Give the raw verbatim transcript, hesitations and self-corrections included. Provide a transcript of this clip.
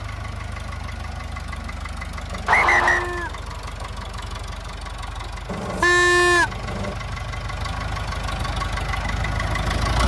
(no speech)